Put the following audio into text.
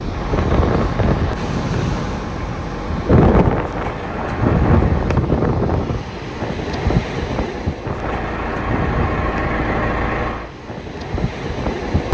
(no speech)